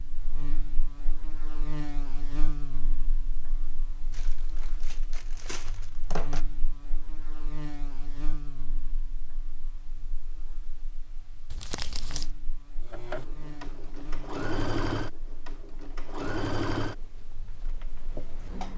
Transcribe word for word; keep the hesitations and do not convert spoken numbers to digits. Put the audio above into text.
(no speech)